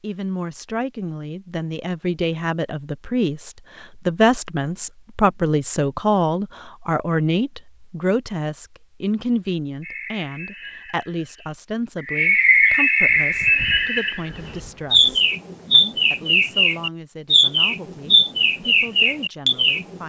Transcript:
Even more strikingly than the everyday habit of the priest, the vestments, properly so called, are ornate, grotesque, inconvenient, and, at least ostensibly, comfortless to the point of distress. And, at least so long as it is a novelty, people very generally find